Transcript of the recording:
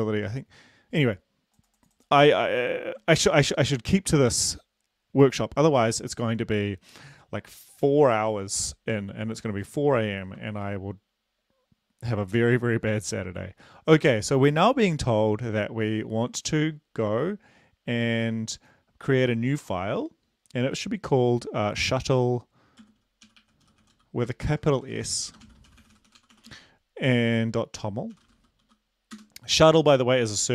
I think. Anyway, I should keep to this workshop. Otherwise, it's going to be like 4 hours in, and it's going to be 4 a.m. and I will have a very, very bad Saturday. Okay, so we're now being told that we want to go and create a new file, and it should be called shuttle with a capital S and .toml. Shuttle, by the way, is a